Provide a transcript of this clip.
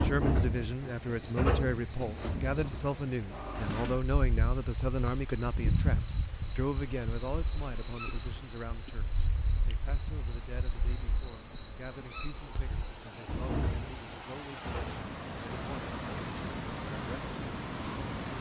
Sherman's division, after its momentary repulse, gathered itself anew, and although knowing now that the Southern army could not be entrapped, drove again with all its might upon the positions around the church. They passed over the dead of the day before and gathered increasing vigor as they saw that the enemy was slowly drawing back to the point where they should assume direct command of the eastern